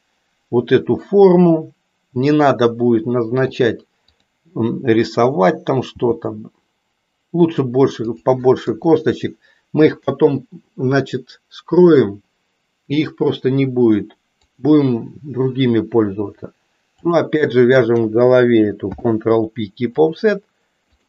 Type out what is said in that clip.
вот эту форму. Не надо будет назначать, рисовать там что-то. Лучше побольше косточек. Мы их потом, значит, скроем. И их просто не будет. Будем другими пользоваться. Ну, опять же, вяжем в голове эту Ctrl-P Keep Offset.